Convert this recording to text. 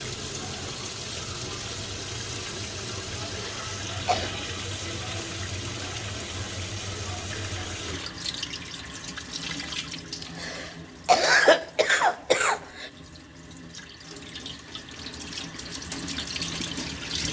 (no speech)